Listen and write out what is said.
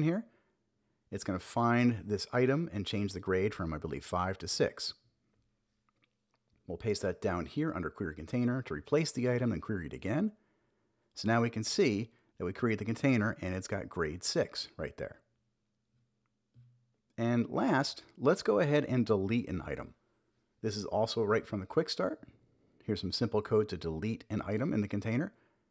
here. It's going to find this item and change the grade from, I believe, 5 to 6. We'll paste that down here under query container to replace the item and query it again. So now we can see that we create the container and it's got grade 6 right there. And last, let's go ahead and delete an item. This is also right from the quick start. Here's some simple code to delete an item in the container.